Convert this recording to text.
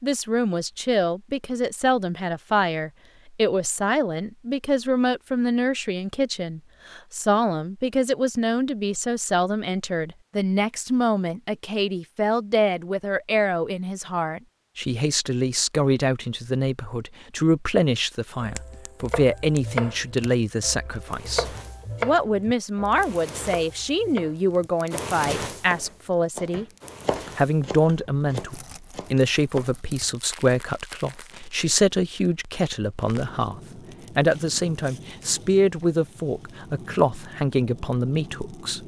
This room was chill because it seldom had a fire. It was silent because remote from the nursery and kitchen. Solemn because it was known to be so seldom entered. The next moment, Acadie fell dead with her arrow in his heart. She hastily scurried out into the neighborhood to replenish the fire, for fear anything should delay the sacrifice. "What would Miss Marwood say if she knew you were going to fight?" asked Felicity. Having donned a mantle, in the shape of a piece of square-cut cloth, she set a huge kettle upon the hearth, and at the same time speared with a fork a cloth hanging upon the meat hooks.